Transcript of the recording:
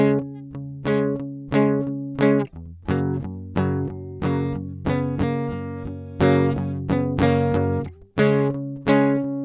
(no speech)